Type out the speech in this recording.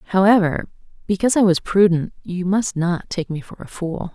However, because I was prudent, you must not take me for a fool.